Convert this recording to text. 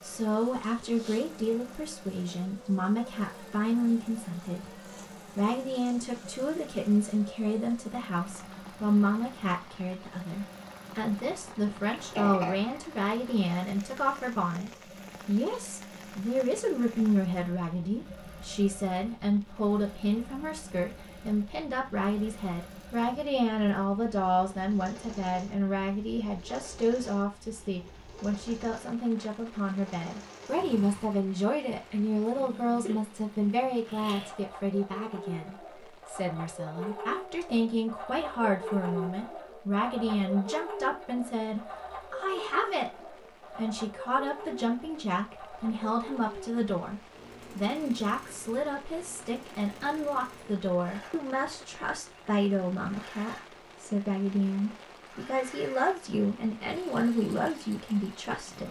So, after a great deal of persuasion, Mamma Cat finally consented. Raggedy Ann took 2 of the kittens and carried them to the house, while Mamma Cat carried the other. At this, the French doll ran to Raggedy Ann and took off her bonnet. "Yes, there is a rip in your head, Raggedy," she said, and pulled a pin from her skirt and pinned up Raggedy's head. Raggedy Ann and all the dolls then went to bed, and Raggedy had just dozed off to sleep when she felt something jump upon her bed. Freddie must have enjoyed it, and your little girls must have been very glad to get Freddie back again," said Marcella. After thinking quite hard for a moment, Raggedy Ann jumped up and said, "I have it!" And she caught up the jumping Jack and held him up to the door. Then Jack slid up his stick and unlocked the door. "You must trust Fido, Mamma Cat," said Raggedy Ann, "because he loves you, and anyone who loves you can be trusted."